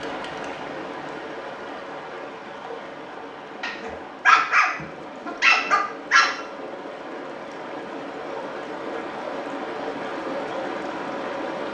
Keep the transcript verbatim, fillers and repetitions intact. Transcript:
(no speech)